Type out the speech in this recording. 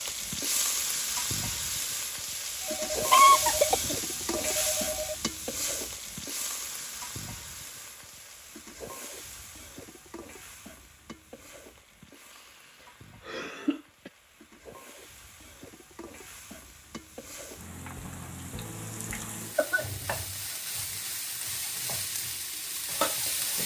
(no speech)